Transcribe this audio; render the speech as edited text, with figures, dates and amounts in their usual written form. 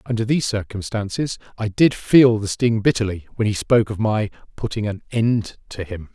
Under these circumstances, I did feel the sting bitterly when he spoke of my putting an end to him.